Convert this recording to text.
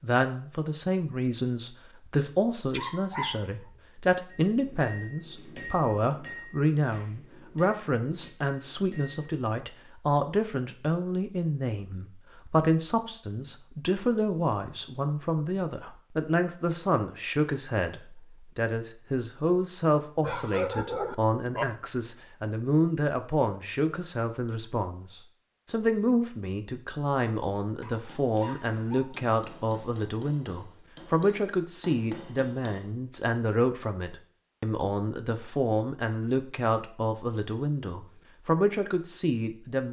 then for the same reasons, this also is necessary, that independence, power, renown, reverence, and sweetness of delight are different only in name, but in substance differ no wise one from the other. At length the son shook his head, that is, his whole self oscillated on an axis, and the moon thereupon shook herself in response. Something moved me to climb on the form and look out of a little window, from which I could see the manse and the road from it. On the form and look out of a little window, from which I could see the